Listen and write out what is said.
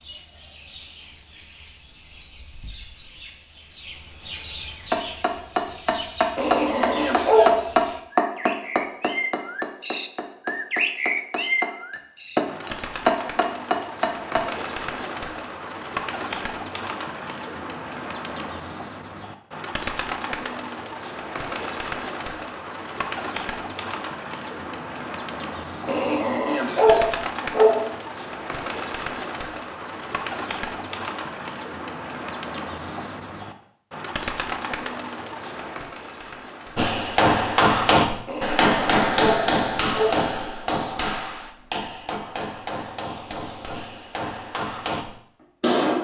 (no speech)